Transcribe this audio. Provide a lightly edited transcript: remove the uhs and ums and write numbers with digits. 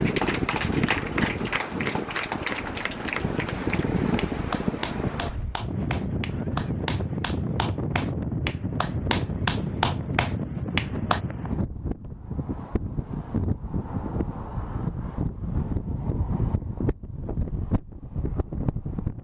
(no speech)